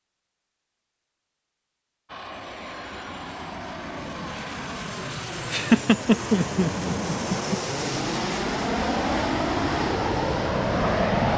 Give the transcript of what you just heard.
(no speech)